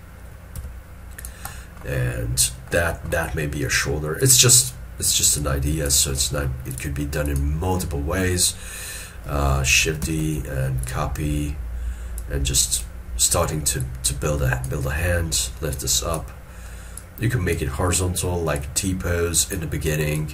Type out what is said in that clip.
and that may be a shoulder. It's just an idea, so it could be done in multiple ways. Shift D and copy, and just starting to build a hand. Lift this up. You can make it horizontal, like T-pose in the beginning,